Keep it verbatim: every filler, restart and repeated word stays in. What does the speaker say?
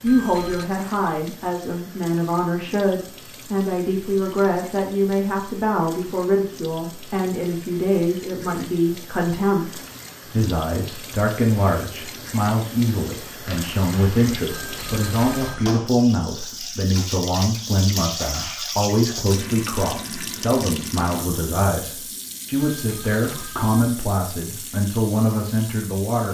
You hold your head high, as a man of honor should, and I deeply regret that you may have to bow before ridicule, and in a few days it might be contempt. His eyes, dark and large, smiled easily and shone with interest, but his almost beautiful mouth, beneath the long, slim mustache, always closely cropped, seldom smiled with his eyes. She would sit there, calm and placid, until one of us entered the water